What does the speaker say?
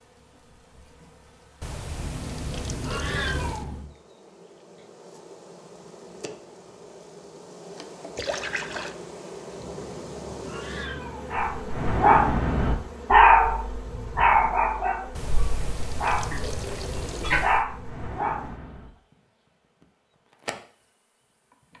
(no speech)